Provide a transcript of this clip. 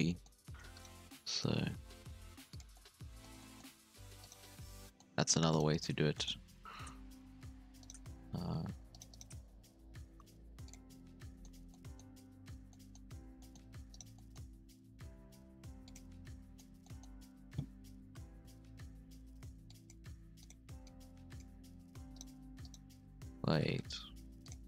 So that's another way to do it. Wait.